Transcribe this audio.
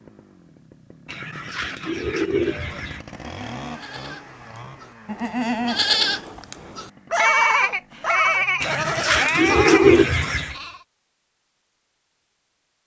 (no speech)